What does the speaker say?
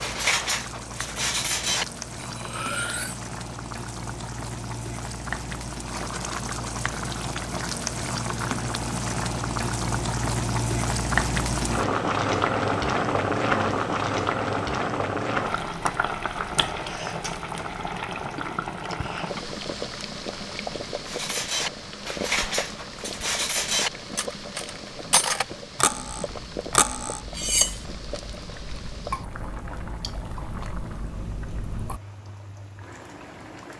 (no speech)